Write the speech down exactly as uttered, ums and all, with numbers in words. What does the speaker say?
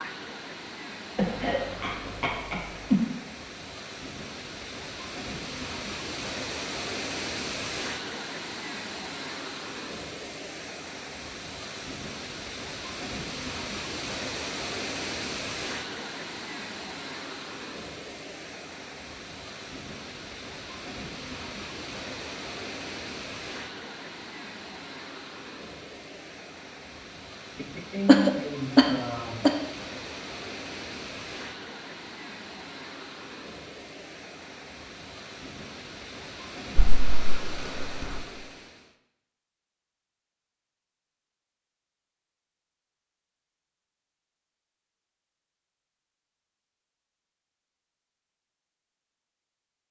(no speech)